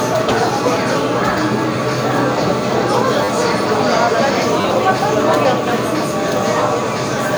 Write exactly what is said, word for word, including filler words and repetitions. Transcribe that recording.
(no speech)